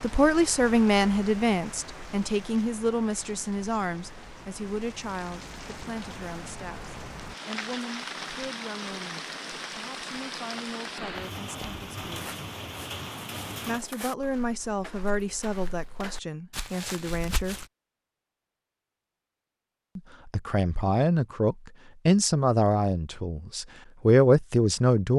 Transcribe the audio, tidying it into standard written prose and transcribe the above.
The portly serving man had advanced, and taking his little mistress in his arms, as he would a child, had planted her on the steps. And woman, good young woman, perhaps you may find an old feather against Temple's feet. Master Butler and myself have already settled that question, answered the rancher. A cramp iron, a crook, and some other iron tools, wherewith there was no door